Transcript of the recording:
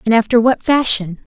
and after what fashion?